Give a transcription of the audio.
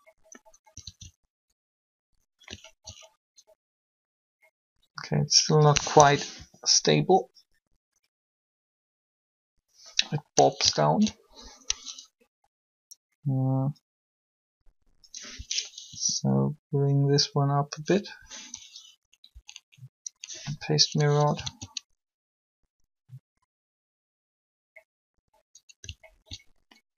Okay, it's still not quite stable. It bobs down. So bring this one up a bit. Paste mirror rod.